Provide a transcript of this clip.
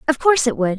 Of course it would.